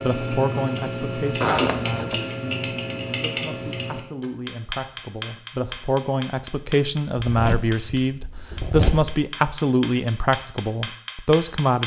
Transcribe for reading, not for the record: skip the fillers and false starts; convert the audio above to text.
But a sparkling expectation of the matter must be absolutely impracticable. But a sparkling expectation of the matter be received. This must be absolutely impracticable. Those commodities